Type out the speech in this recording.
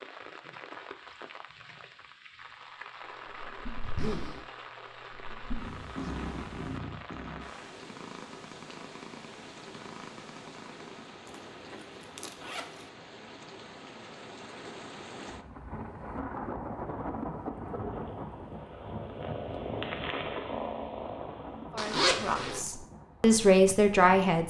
Rocks. Raise their dry heads